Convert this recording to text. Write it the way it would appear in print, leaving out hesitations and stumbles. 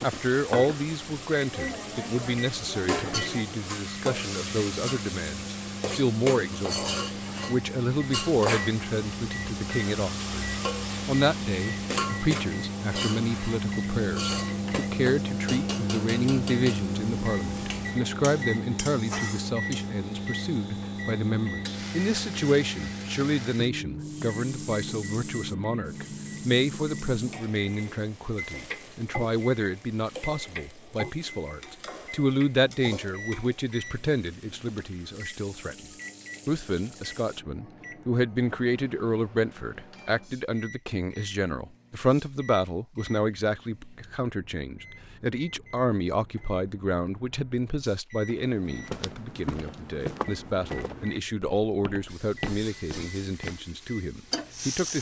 After all these were granted, it would be necessary to proceed to the discussion of those other demands, still more exorbitant, which a little before had been transmitted to the king at Oxford. On that day, the preachers, after many political prayers, took care to treat of the reigning divisions in the Parliament, and ascribed them entirely to the selfish ends pursued by the members. In this situation, surely the nation, governed by so virtuous a monarch, may for the present remain in tranquillity, and try whether it be not possible, by peaceful arts, to elude that danger with which it is pretended its liberties are still threatened. Ruthven, a Scotchman, who had been created Earl of Brentford, acted under the king as general. The front of the battle was now exactly counterchanged, that each army occupied the ground which had been possessed by the enemy at the beginning of the day. This battle, and issued all orders without communicating his intentions to him. He took